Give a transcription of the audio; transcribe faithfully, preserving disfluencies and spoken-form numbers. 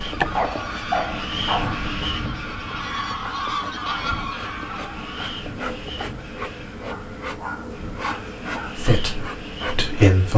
fit in